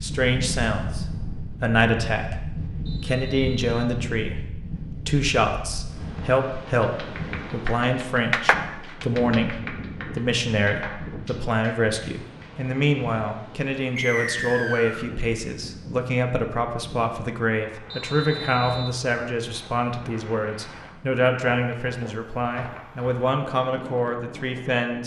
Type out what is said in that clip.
Strange sounds. A night attack. Kennedy and Joe in the tree. 2 shots. Help, help. The blind French. Good morning. The missionary. The plan of rescue. In the meanwhile, Kennedy and Joe had strolled away a few paces, looking up at a proper spot for the grave. A terrific howl from the savages responded to these words, no doubt drowning the prisoner's reply, and with one common accord, the 3 Fens